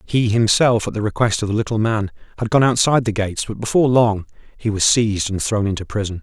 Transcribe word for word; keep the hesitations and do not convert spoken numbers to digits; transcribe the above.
He himself, at the request of the little man, had gone outside the gates, but before long he was seized and thrown into prison.